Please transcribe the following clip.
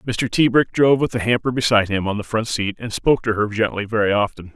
Mr. Tebrick drove with the hamper beside him on the front seat and spoke to her gently very often.